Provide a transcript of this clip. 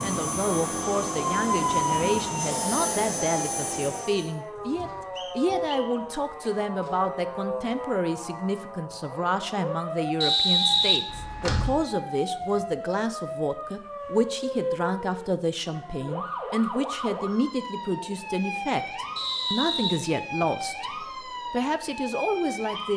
And although, of course, the younger generation has not that delicacy of feeling, yet I will talk to them about the contemporary significance of Russia among the European states. The cause of this was the glass of vodka, which he had drunk after the champagne, and which had immediately produced an effect. Nothing is yet lost. Perhaps it is always like this.